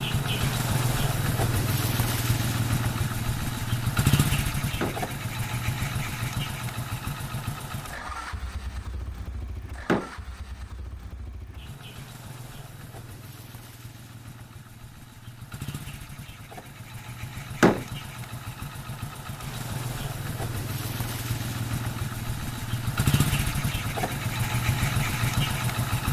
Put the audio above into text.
(no speech)